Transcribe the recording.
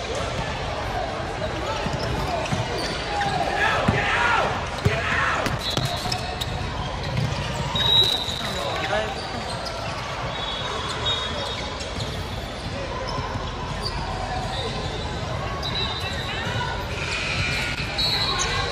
(no speech)